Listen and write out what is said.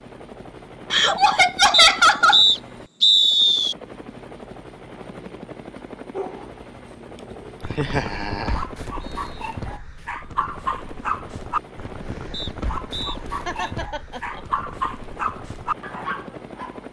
What the hell?